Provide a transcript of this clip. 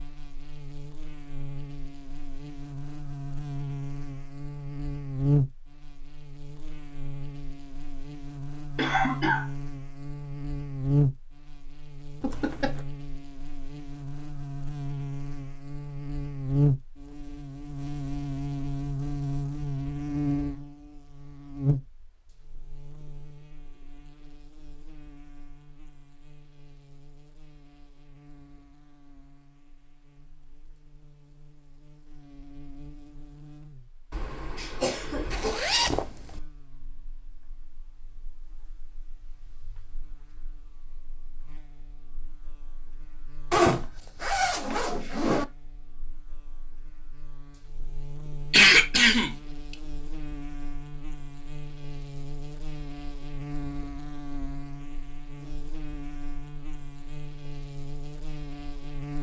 (no speech)